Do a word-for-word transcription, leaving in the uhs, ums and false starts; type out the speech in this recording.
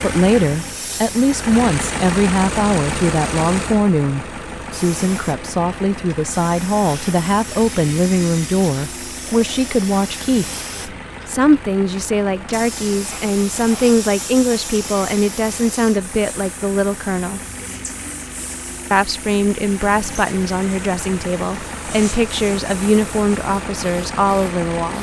But later, at least once every half hour through that long forenoon, Susan crept softly through the side hall to the half-open living room door, where she could watch Keith. Some things you say like darkies, and some things like English people, and it doesn't sound a bit like the Little Colonel. Photographs framed in brass buttons on her dressing table, and pictures of uniformed officers all over the wall.